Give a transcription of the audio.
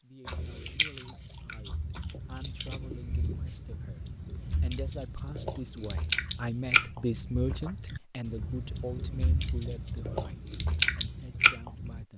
being nearly expired. I'm traveling in quest of her. And as I passed this way, I met this merchant and the good old man who led the bride, and sat down by them.